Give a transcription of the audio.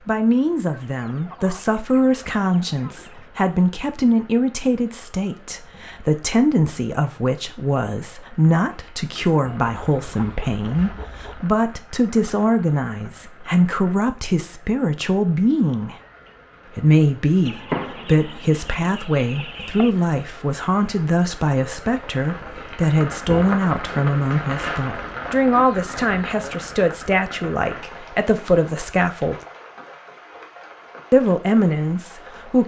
By means of them the sufferer's conscience had been kept in an irritated state, the tendency of which was, not to cure by wholesome pain, but to disorganize and corrupt his spiritual being. It may be that his pathway through life was haunted thus by a spectre that had stolen out from among his thoughts. During all this time Hester stood statue-like at the foot of the scaffold. Several eminence who